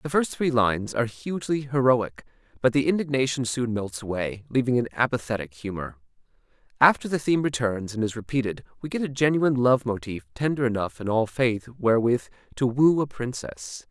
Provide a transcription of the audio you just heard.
The first 3 lines are hugely heroic, but the indignation soon melts away, leaving an apathetic humor. After the theme returns and is repeated, we get a genuine love motif, tender enough in all faith wherewith to woo a princess.